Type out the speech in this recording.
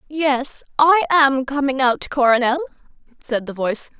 "Yes, I am coming out, Coronel," said the voice.